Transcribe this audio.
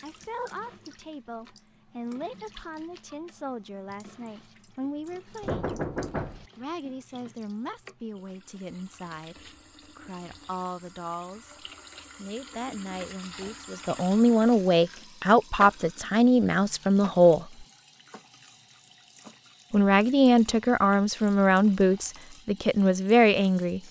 I fell off the table and lit upon the tin soldier last night when we were playing. Raggedy says there must be a way to get inside, cried all the dolls. Late that night, when Boots was the only one awake, out popped a tiny mouse from the hole. When Raggedy Ann took her arms from around Boots, the kitten was very angry